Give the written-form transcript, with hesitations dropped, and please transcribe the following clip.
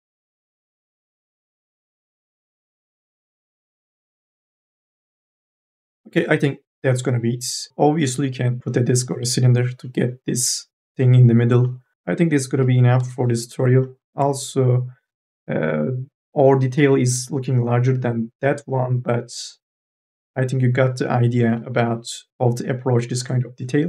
Okay, I think that's going to be it. Obviously, you can put a disc or a cylinder to get this thing in the middle. I think that's going to be enough for this tutorial. Also, our detail is looking larger than that one, but I think you got the idea about how to approach this kind of detail.